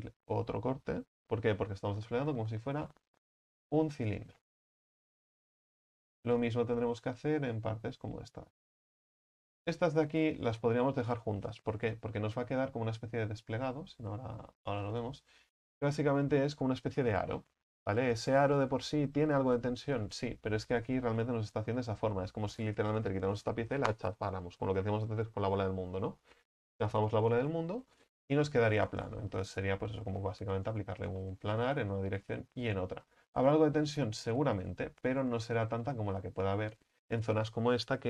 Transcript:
otro corte. ¿Por qué? Porque estamos desplegando como si fuera un cilindro. Lo mismo tendremos que hacer en partes como esta. Estas de aquí las podríamos dejar juntas. ¿Por qué? Porque nos va a quedar como una especie de desplegado, si no ahora lo vemos. Que básicamente es como una especie de aro, ¿vale? Ese aro de por sí tiene algo de tensión, sí, pero es que aquí realmente nos está haciendo esa forma. Es como si literalmente le quitamos esta pieza y la chafáramos, como lo que hacemos antes con la bola del mundo, ¿no? Chafamos la bola del mundo y nos quedaría plano. Entonces sería pues eso, como básicamente aplicarle un planar en una dirección y en otra. ¿Habrá algo de tensión? Seguramente, pero no será tanta como la que pueda haber en zonas como esta, que